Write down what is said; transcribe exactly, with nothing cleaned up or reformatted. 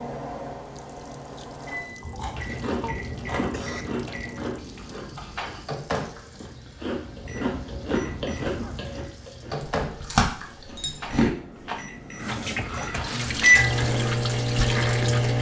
(no speech)